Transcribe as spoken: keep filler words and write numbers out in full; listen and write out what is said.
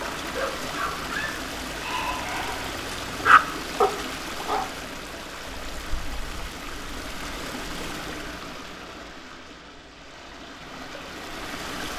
(no speech)